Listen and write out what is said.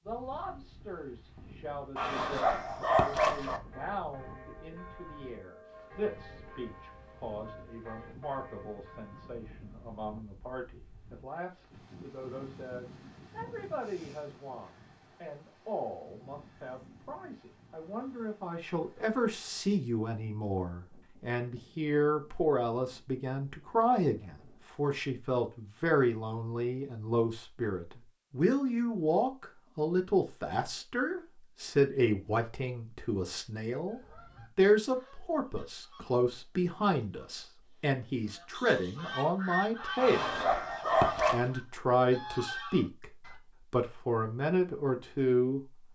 "The lobsters!" shouted the Gryphon, with a bound into the air. This speech caused a remarkable sensation among the party. At last the Dodo said, "Everybody has won, and all must have prizes. I wonder if I shall ever see you any more." And here poor Alice began to cry again, for she felt very lonely and low-spirited. "Will you walk a little faster?" said a whiting to a snail. "There's a porpoise close behind us, and he's treading on my tail," and tried to speak, but for a minute or two